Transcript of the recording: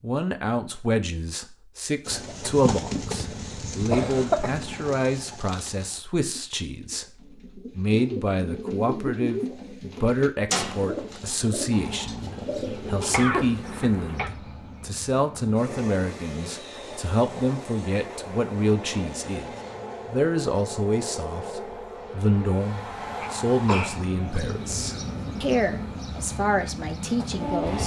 1 ounce wedges, 6 to a box, labeled pasteurized processed Swiss cheese, made by the Cooperative Butter Export Association, Helsinki, Finland, to sell to North Americans to help them forget what real cheese is. There is also a soft Vendôme, sold mostly in Paris. Here, as far as my teaching goes,